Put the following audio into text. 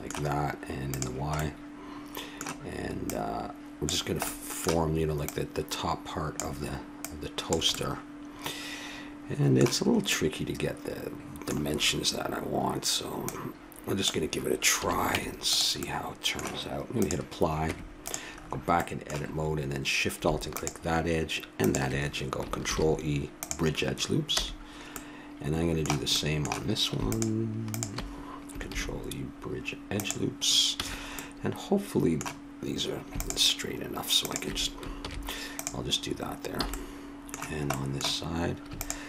like that, and in the Y. And we're just going to form, you know, like the top part of the toaster. And it's a little tricky to get the dimensions that I want, so I'm just going to give it a try and see how it turns out. I'm going to hit apply, go back into edit mode, and then shift alt and click that edge, and go Control E, bridge edge loops. And I'm going to do the same on this one, Control E, bridge edge loops. And hopefully these are straight enough so I'll just do that there. And on this side,